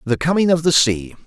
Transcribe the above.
The Coming of the Sea.